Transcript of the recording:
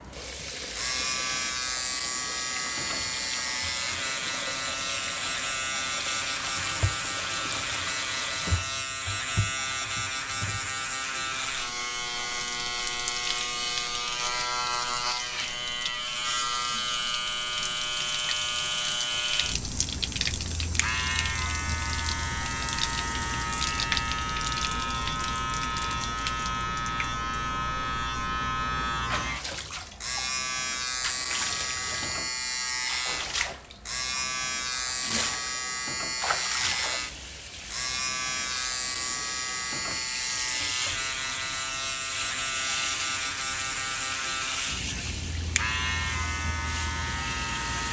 (no speech)